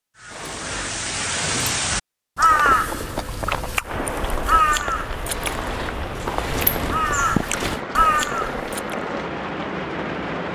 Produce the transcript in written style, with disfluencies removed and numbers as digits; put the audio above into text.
(no speech)